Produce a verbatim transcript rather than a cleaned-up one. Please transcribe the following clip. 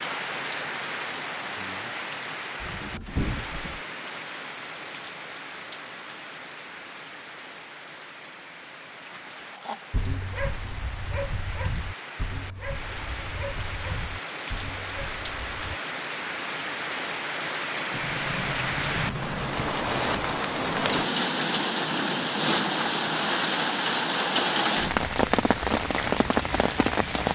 (no speech)